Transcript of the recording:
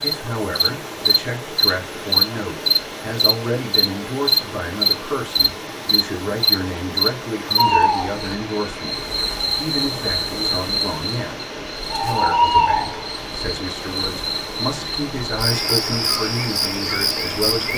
If, however, the check, draft, or note has already been endorsed by another person, you should write your name directly under the other endorsement, even if that was on the wrong end. Teller of the bank, says Mr. Woods, must keep his eyes open for new dangers as well as